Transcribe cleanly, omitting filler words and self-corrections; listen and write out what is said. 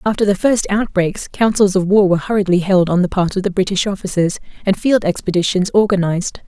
After the first outbreaks, councils of war were hurriedly held on the part of the British officers and field expeditions organised.